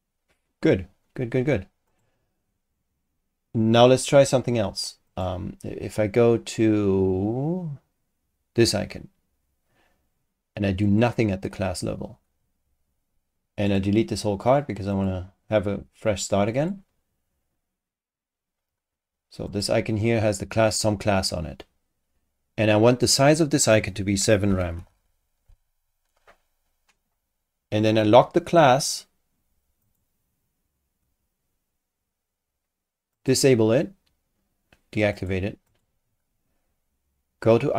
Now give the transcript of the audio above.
Good. Now let's try something else. If I go to this icon and I do nothing at the class level and I delete this whole card because I want to have a fresh start again. So this icon here has the class, some class on it. And I want the size of this icon to be 7 rem. And then I lock the class, disable it, deactivate it, go to